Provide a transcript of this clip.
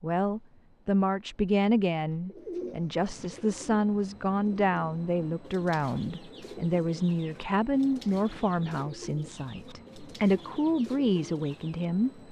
Well, the march began again, and just as the sun was gone down they looked around, and there was neither cabin nor farmhouse in sight. And a cool breeze awakened him,